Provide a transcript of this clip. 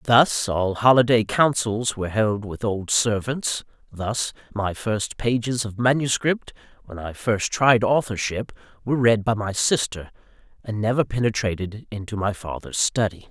Thus all holiday councils were held with old servants. Thus my first pages of manuscript, when I first tried authorship, were read by my sister, and never penetrated into my father's study.